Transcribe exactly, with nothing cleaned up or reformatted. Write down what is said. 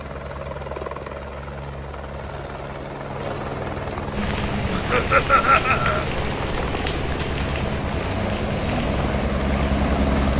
(no speech)